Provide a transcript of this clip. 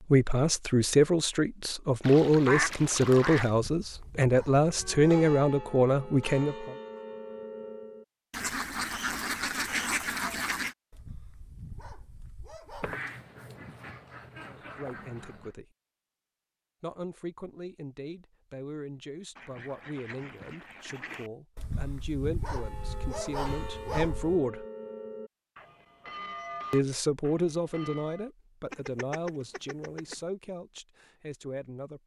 We passed through several streets of more or less considerable houses, and at last, turning around a corner, we came upon... great antiquity. Not unfrequently, indeed, they were induced by what we in England should call undue influence, concealment, and fraud. His supporters often denied it, but the denial was generally so couched as to add another